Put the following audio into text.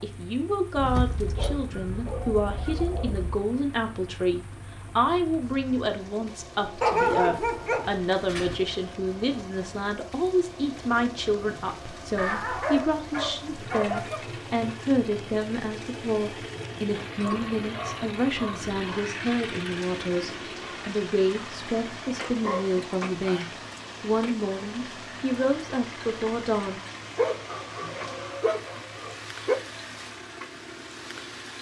If you will guard the children who are hidden in the golden apple tree, I will bring you at once up to the earth. Another magician who lives in this land always eats my children up. So he brought his sheep there and herded them as before. In a few minutes a rushing sound was heard in the waters, and the waves swept the spinning wheel from the bank. One morning he rose up before dawn